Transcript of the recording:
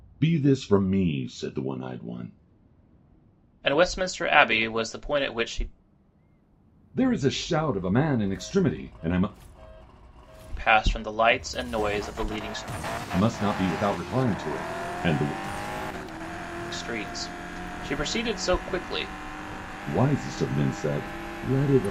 "Be this from me," said the one-eyed one. And Westminster Abbey was the point at which he... There is a shout of a man in extremity, and I passed from the lights and noise of the leading... I must not be without replying to it, and the... streets. She proceeded so quickly. Wisest of men said, "Let it